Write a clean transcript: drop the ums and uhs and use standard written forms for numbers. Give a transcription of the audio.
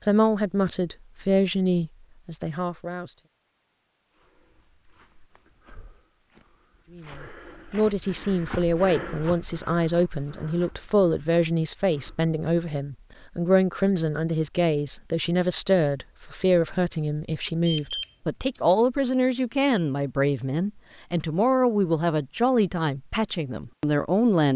Clement had muttered Virginie as they half roused him. Dreaming. Nor did he seem fully awake when once his eyes opened and he looked full at Virginie's face bending over him and growing crimson under his gaze, though she never stirred for fear of hurting him if she moved. But take all the prisoners you can, my brave men, and tomorrow we will have a jolly time patching them from their own land